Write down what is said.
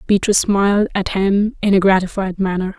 Beatrice smiled at him in a gratified manner.